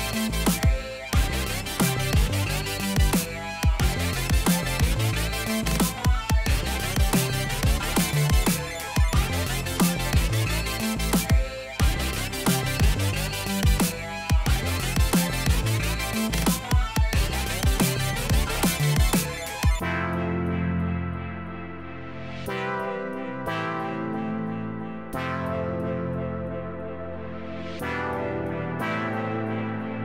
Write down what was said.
(no speech)